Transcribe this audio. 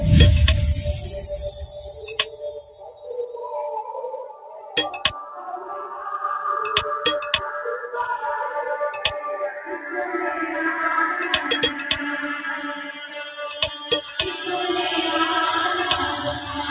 (no speech)